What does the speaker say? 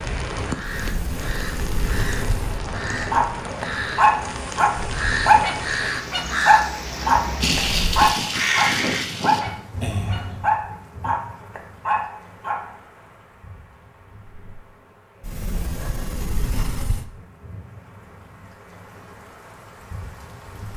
(no speech)